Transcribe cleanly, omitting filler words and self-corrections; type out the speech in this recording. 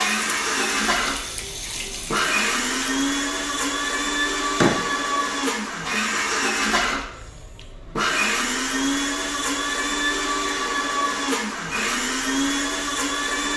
(no speech)